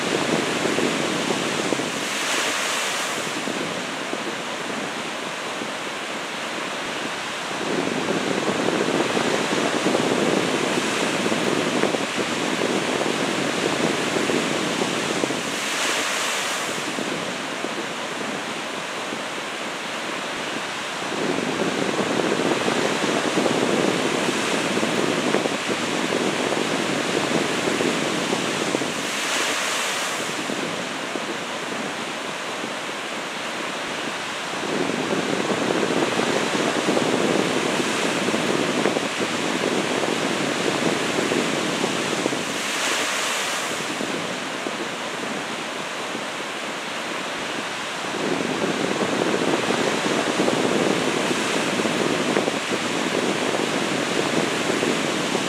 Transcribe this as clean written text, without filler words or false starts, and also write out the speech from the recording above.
(no speech)